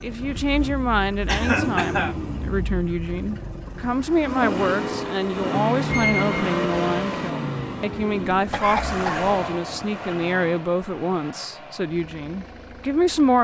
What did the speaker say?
If you change your mind at any time, returned Eugene, come to me at my works, and you'll always find an opening in the limekiln. Making me Guy Fawkes in the vault and a sneak in the area both at once, said Eugene. Give me some more